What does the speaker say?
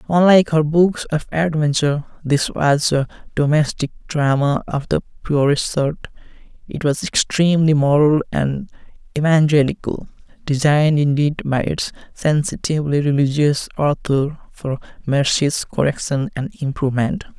Unlike her books of adventure, this was a domestic drama of the purest sort. It was extremely moral and evangelical, designed indeed by its sensitively religious author for Mercy's correction and improvement.